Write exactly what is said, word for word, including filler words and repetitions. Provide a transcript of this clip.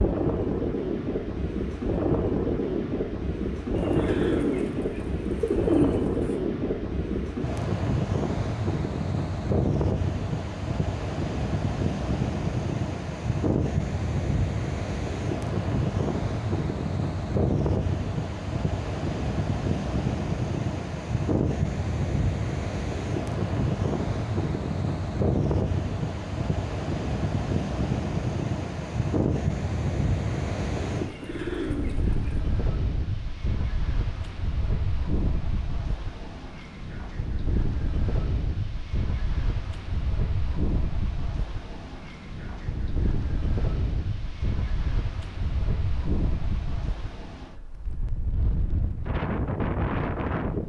(no speech)